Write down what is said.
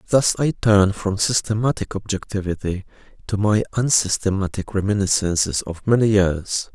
Thus I turn from systematic objectivity to my unsystematic reminiscences of many years.